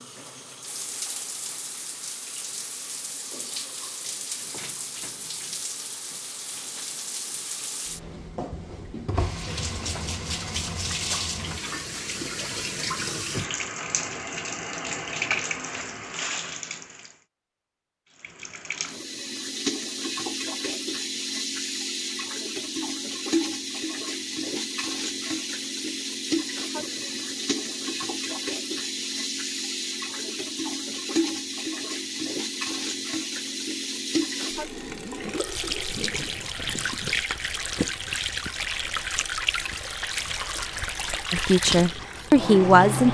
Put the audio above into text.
Future. He was